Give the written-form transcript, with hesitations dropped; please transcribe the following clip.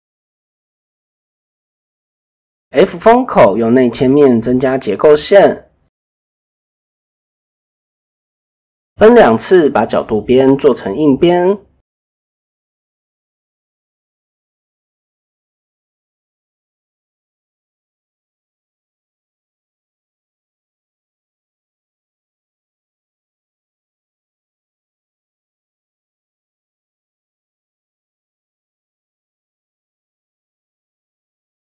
F 封口由内切面增加结构线，分2次把角度边做成硬边。